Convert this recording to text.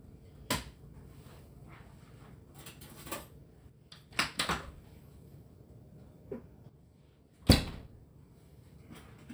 (no speech)